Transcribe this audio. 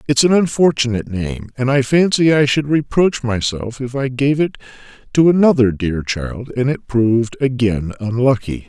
It's an unfortunate name, and I fancy I should reproach myself if I gave it to another dear child, and it proved again unlucky.